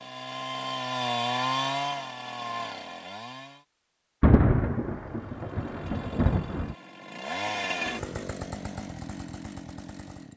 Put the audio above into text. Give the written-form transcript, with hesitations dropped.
(no speech)